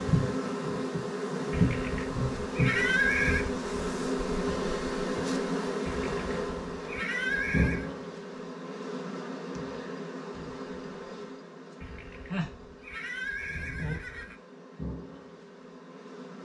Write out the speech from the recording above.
(no speech)